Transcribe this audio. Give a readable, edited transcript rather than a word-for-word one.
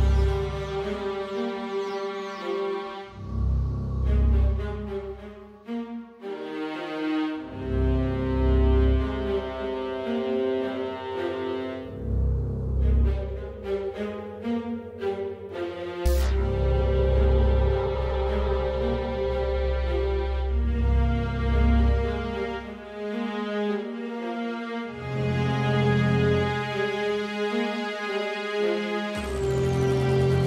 (no speech)